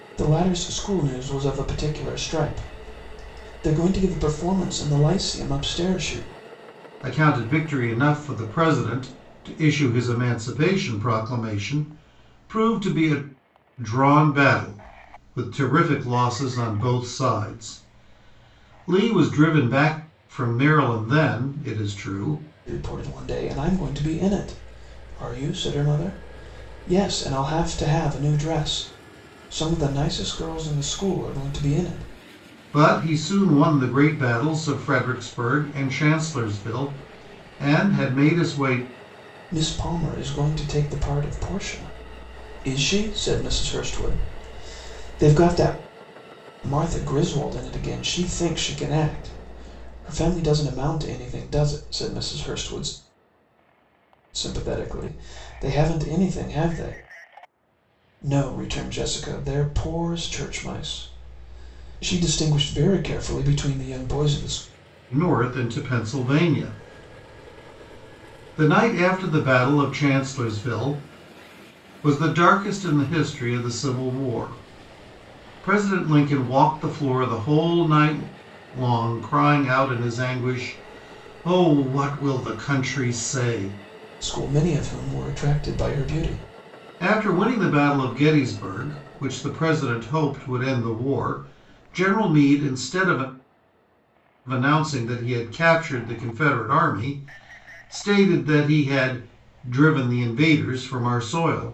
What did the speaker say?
The latter's school news was of a particular stripe. They're going to give a performance in the Lyceum upstairs, shoot. I counted victory enough for the president to issue his emancipation proclamation proved to be a drawn battle, with terrific losses on both sides. Lee was driven back from Maryland then, it is true. He reported one day, and I'm going to be in it. Are you? Said her mother. Yes, and I'll have to have a new dress. Some of the nicest girls in the school are going to be in it. But he soon won the great battles of Fredericksburg and Chancellorsville, and had made his way. Miss Palmer is going to take the part of Portia. Is she? Said Mrs. Hurstwood. They've got that Martha Griswold in it again. She thinks she can act. Her family doesn't amount to anything, does it? Said Mrs. Hurstwood sympathetically. They haven't anything, have they? No, returned Jessica. They're poor as church mice. She distinguished very carefully between the young boys of the school. North into Pennsylvania. The night after the Battle of Chancellorsville was the darkest in the history of the Civil War. President Lincoln walked the floor the whole night long, crying out in his anguish, "Oh, what will the country say?" School, many of whom were attracted by her beauty. After winning the Battle of Gettysburg, which the president hoped would end the war, General Meade, instead of announcing that he had captured the Confederate Army, stated that he had driven the invaders from our soil.